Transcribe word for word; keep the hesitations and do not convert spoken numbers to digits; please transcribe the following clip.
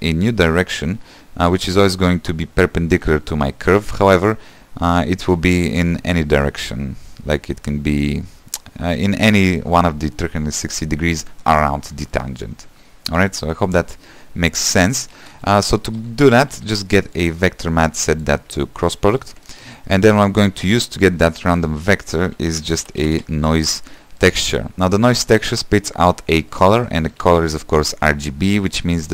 a new direction, uh, which is always going to be perpendicular to my curve. However, uh, it will be in any direction, like it can be uh, in any one of the three hundred sixty degrees around the tangent. Alright, so I hope that makes sense. Uh, so to do that, just get a vector mat, set that to cross product, and then what I'm going to use to get that random vector is just a noise texture. Now the noise texture spits out a color, and the color is of course R G B, which means that